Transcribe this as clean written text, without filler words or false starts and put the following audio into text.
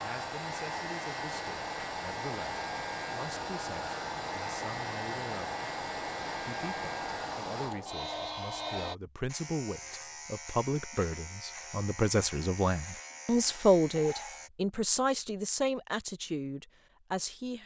as the necessities of the state, nevertheless, must be such that in some way or other, the defect of other resources must throw the principal weight of public burdens on the possessors of land. Hands folded in precisely the same attitude as he